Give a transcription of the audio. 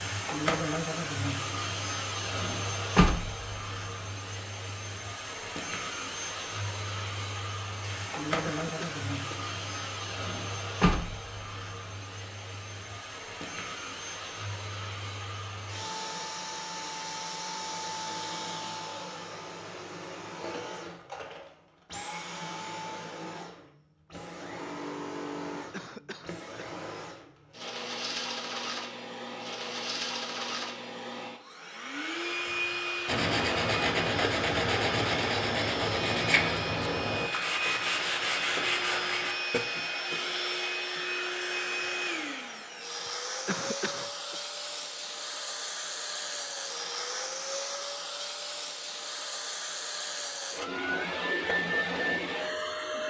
(no speech)